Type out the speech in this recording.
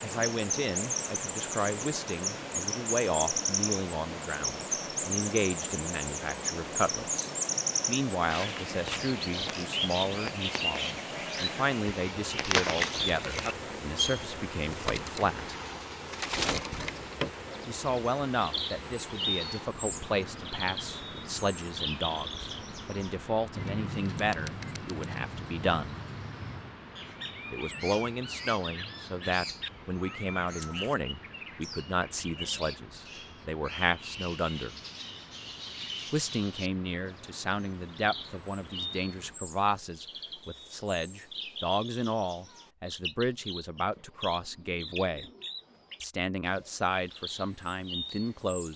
As I went in, I could descry Wisting a little way off, kneeling on the ground, and engaged in the manufacture of cutlets. Meanwhile, the sastrugi grew smaller and smaller, and finally they disappeared altogether, and the surface became quite flat. We saw well enough that this would be a difficult place to pass with sledges and dogs, but in default of anything better, it would have to be done. It was blowing and snowing, so that, when we came out in the morning, we could not see the sledges. They were half snowed under. Wisting came near to sounding the depth of one of these dangerous crevasses with sledge, dogs and all, as the bridge he was about to cross gave way. Standing outside for some time in thin clothes,